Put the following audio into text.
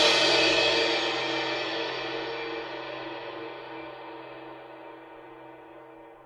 (no speech)